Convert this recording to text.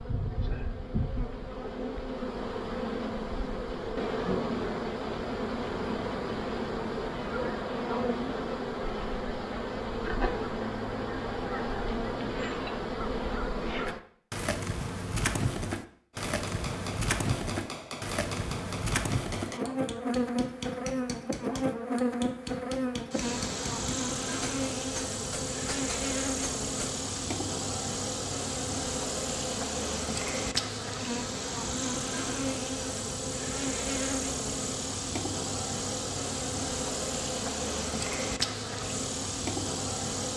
(no speech)